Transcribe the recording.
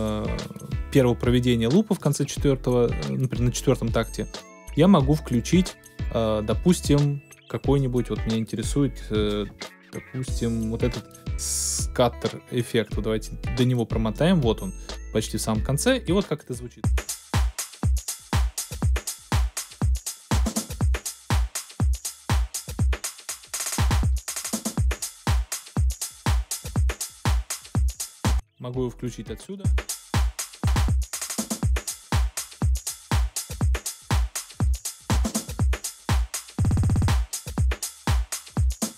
первого проведения лупа в конце 4-го, например, на 4-м такте, я могу включить, допустим, какой-нибудь, вот меня интересует, допустим, вот этот скаттер эффект. Вот давайте до него промотаем. Вот он, почти в самом конце. И вот как это звучит. Могу его включить отсюда.